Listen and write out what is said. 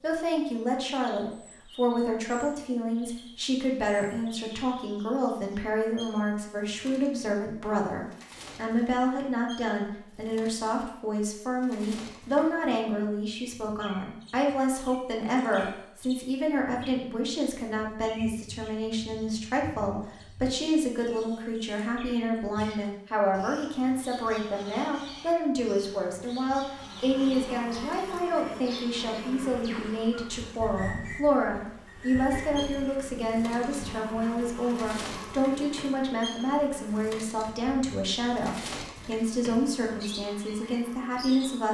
No thank you, let Charlotte, for with her troubled feelings she could better answer talking girls than parry the remarks of her shrewd observant brother. Amabel had not done, and in her soft voice firmly, though not angrily, she spoke on. I have less hope than ever, since even her evident wishes could not bend his determination in this trifle. But she is a good little creature, happy in her blindness. However, he can't separate them now. Let him do his worst, and while Amy is Gow's wife, I don't think we shall easily be made to quarrel. Laura, you must get up your looks again now this turmoil is over. Don't do too much mathematics and wear yourself down to a shadow. Against his own circumstances, against the happiness of others,